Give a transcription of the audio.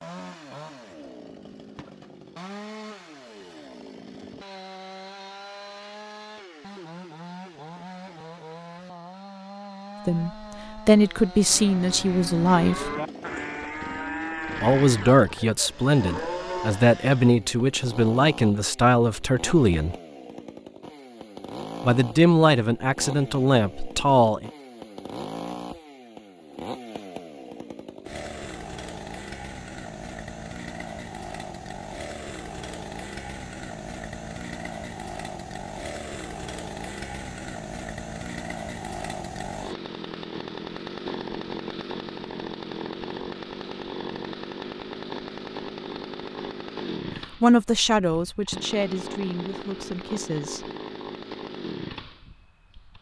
Then it could be seen that he was alive. All was dark yet splendid, as that ebony to which has been likened the style of Tertullian. By the dim light of an accidental lamp, tall one of the shadows which shared his dream with looks and kisses.